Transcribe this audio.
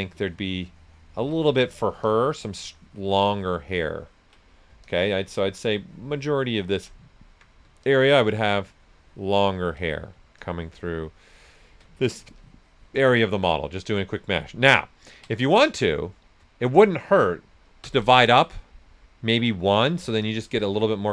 think there'd be a little bit for her, some longer hair. Okay, so I'd say majority of this area I would have longer hair coming through this area of the model, just doing a quick mesh. Now, if you want to, it wouldn't hurt to divide up maybe one, so then you just get a little bit more